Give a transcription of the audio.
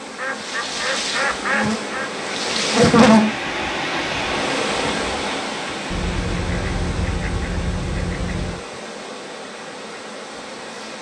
(no speech)